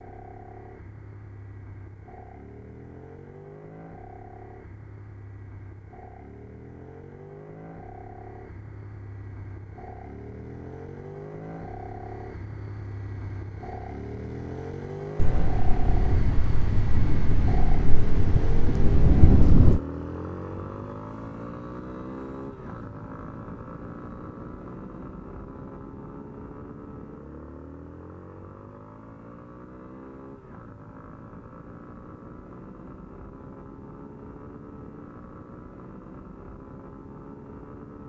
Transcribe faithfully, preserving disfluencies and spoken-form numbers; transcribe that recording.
(no speech)